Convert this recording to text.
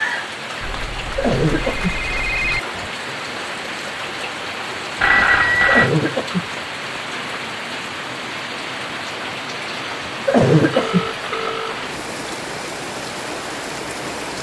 (no speech)